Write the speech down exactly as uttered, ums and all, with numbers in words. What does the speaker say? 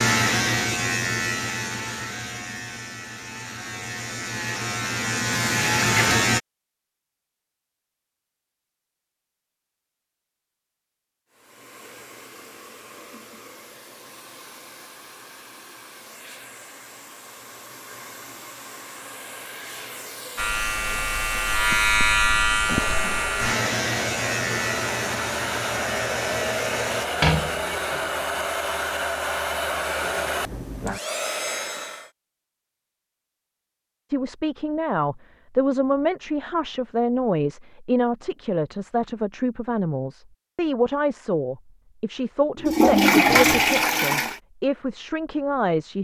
He was speaking now. There was a momentary hush of their noise, inarticulate as that of a troop of animals. See what I saw. If she thought her sex would be a protection, if with shrinking eyes she